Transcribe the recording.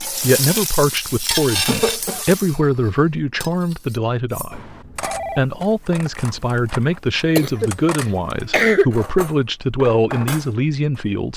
yet never parched with torrid heat. Everywhere their verdure charmed the delighted eye. And all things conspired to make the shades of the good and wise, who were privileged to dwell in these Elysian fields,